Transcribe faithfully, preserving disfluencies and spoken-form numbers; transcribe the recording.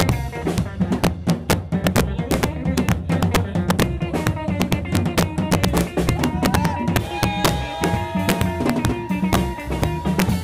(no speech)